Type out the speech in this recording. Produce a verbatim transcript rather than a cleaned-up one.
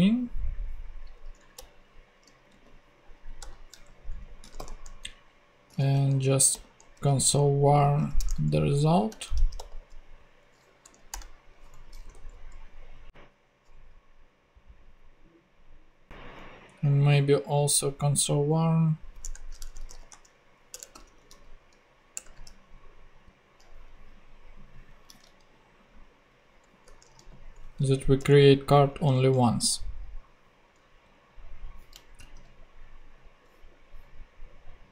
این and just console warn the result. And maybe also console warn that we create card only once.